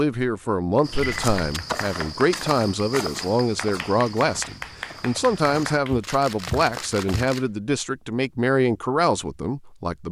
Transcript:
live here for a month at a time, having great times of it as long as their grog lasted, and sometimes having the tribe of blacks that inhabited the district to make merry and carouse with them, like the